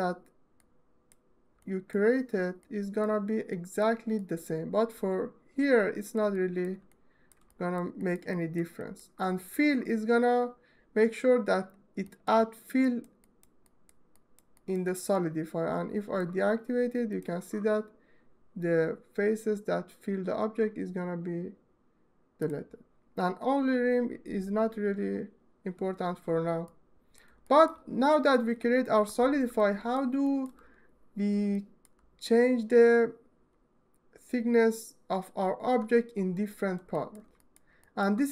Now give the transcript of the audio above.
that you created is gonna be exactly the same, but for here it's not really gonna make any difference. And fill is gonna make sure that it add fill in the solidify, and if I deactivate it, you can see that the faces that fill the object is gonna be deleted. And only rim is not really important for now. But now that we create our solidify, how do we change the thickness of our object in different parts? And this